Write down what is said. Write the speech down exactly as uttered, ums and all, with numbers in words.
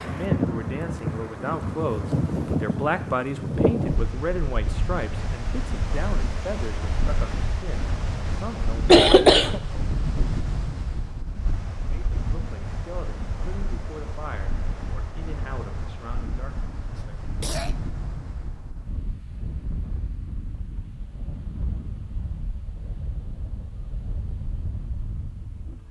Men who were dancing were without clothes. Their black bodies were painted with red and white stripes, and bits of down and feathers were stuck on their skin. Some made them look like skeletons sitting before the fire, or in and out of the surrounding darkness.